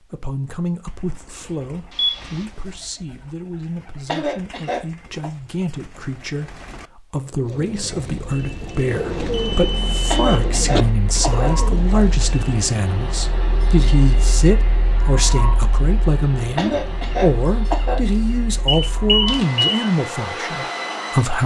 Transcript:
Upon coming up with the floe, we perceived that it was in the possession of a gigantic creature of the race of the Arctic bear, but far exceeding in size the largest of these animals. Did he sit or stand upright like a man, or did he use all 4 limbs animal fashion? Of how